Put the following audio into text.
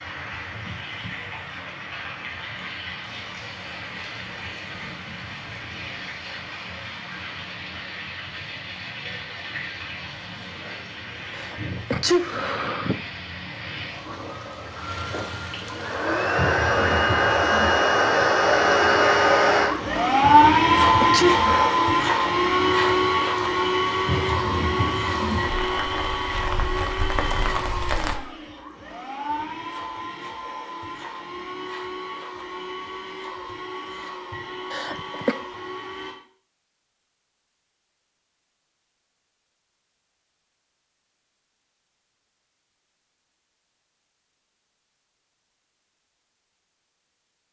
(no speech)